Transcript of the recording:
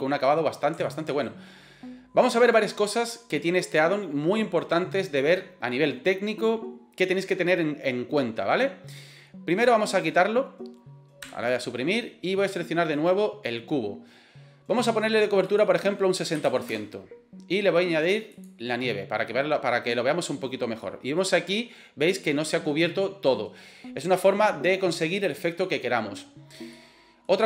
con un acabado bastante bueno. Vamos a ver varias cosas que tiene este add-on muy importantes de ver a nivel técnico que tenéis que tener en cuenta, ¿vale? Primero vamos a quitarlo, ahora voy a suprimir y voy a seleccionar de nuevo el cubo. Vamos a ponerle de cobertura, por ejemplo, un 60% y le voy a añadir la nieve para que lo veamos un poquito mejor. Y vemos aquí, veis que no se ha cubierto todo. Es una forma de conseguir el efecto que queramos.